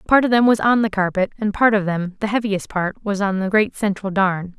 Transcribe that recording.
Part of them was on the carpet, and part of them, the heaviest part, was on the great central darn.